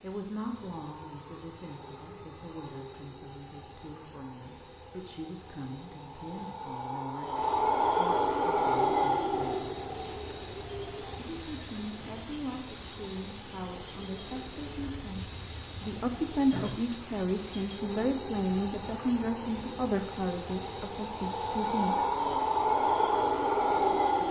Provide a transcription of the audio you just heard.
It was not long after this incident that the widow conceived a true friend that she was coming to depend upon the occupant of each carriage can see very plainly the passengers into other carriages of the seat to him.